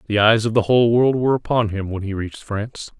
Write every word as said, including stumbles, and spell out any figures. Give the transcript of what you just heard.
The eyes of the whole world were upon him when he reached France.